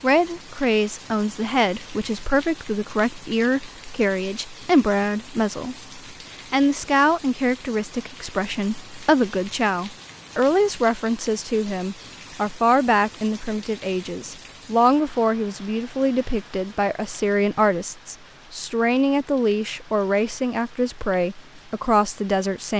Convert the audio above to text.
Red Craze owns the head, which is perfect with the correct ear carriage and broad muzzle, and the scowl and characteristic expression of a good chow. Earliest references to him are far back in the primitive ages, long before he was beautifully depicted by Assyrian artists, straining at the leash or racing after his prey across the desert sand.